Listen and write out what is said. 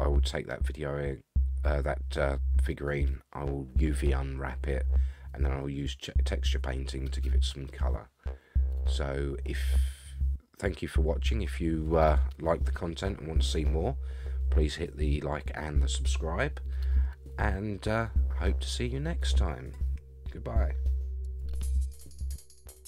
I will take that video, that figurine, I will UV unwrap it, and then I'll use texture painting to give it some colour. So thank you for watching. If you like the content and want to see more, please hit the like and the subscribe, and I hope to see you next time. Goodbye.